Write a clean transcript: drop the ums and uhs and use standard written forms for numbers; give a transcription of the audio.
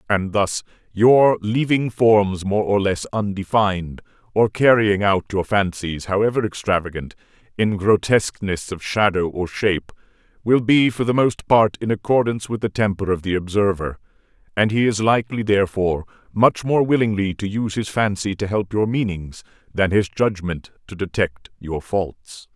and thus your leaving forms more or less undefined, or carrying out your fancies, however extravagant, in grotesqueness of shadow or shape, will be for the most part in accordance with the temper of the observer, and he is likely, therefore, much more willingly to use his fancy to help your meanings than his judgment to detect your faults.